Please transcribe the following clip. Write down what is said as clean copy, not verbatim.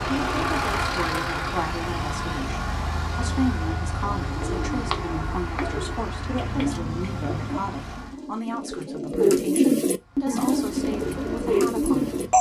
He reported that story about Flag at last week. A stranger in his comments had traced one of Poindexter's horse to a place where the Negro had caught it, on the outskirts of the plantation. This also stated with a hat upon it.